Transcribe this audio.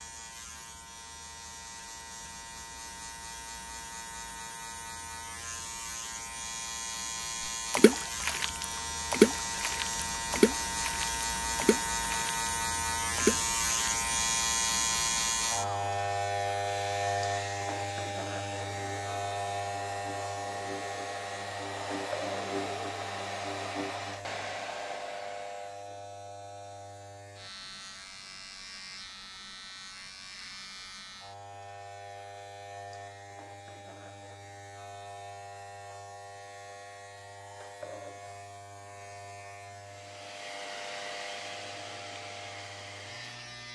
(no speech)